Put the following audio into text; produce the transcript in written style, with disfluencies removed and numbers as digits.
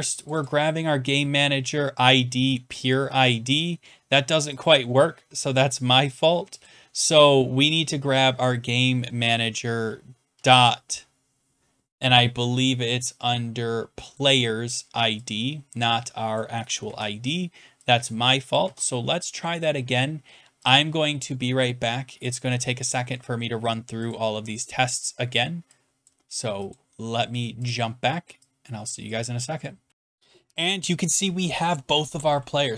First, we're grabbing our game manager ID, pure ID. That doesn't quite work, so that's my fault. So we need to grab our game manager dot, and I believe it's under players ID, not our actual ID. That's my fault. So let's try that again. I'm going to be right back. It's going to take a second for me to run through all of these tests again. So let me jump back and I'll see you guys in a second. And you can see we have both of our players.